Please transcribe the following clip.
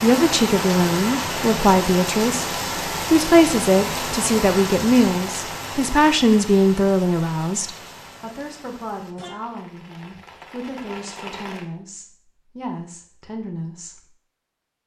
"You have the cheek of your own," replied Beatrice. "Whose place is it to see that we get meals?" His passions being thoroughly aroused, a thirst for blood was allied in him with a thirst for tenderness. Yes, tenderness.